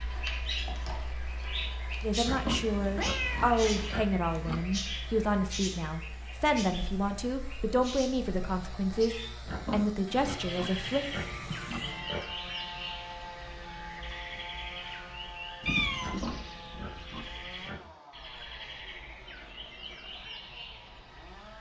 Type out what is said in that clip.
Yes, I'm not sure. I'll hang it all, woman. He was on his feet now. Stand then if you want to, but don't blame me for the consequences. And with a gesture as a flick.